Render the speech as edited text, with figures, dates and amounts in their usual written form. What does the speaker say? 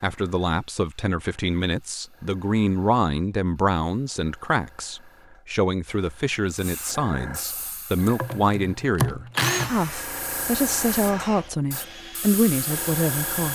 After the lapse of 10 or 15 minutes, the green rind embrowns and cracks, showing through the fissures in its sides the milk-white interior. Let us set our hearts on it and win it at whatever cost.